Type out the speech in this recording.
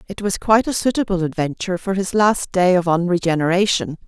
It was quite a suitable adventure for his last day of unregeneration.